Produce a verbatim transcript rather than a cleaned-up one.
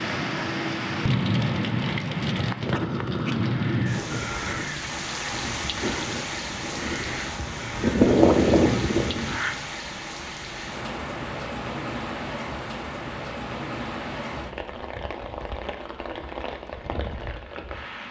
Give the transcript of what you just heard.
(no speech)